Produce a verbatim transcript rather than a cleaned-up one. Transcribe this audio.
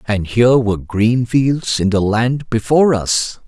and here were green fields in the land before us.